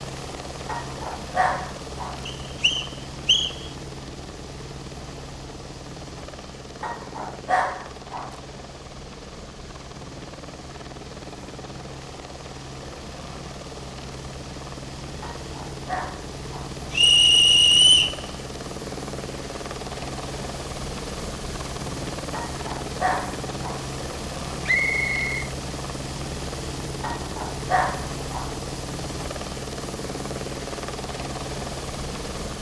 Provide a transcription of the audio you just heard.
(no speech)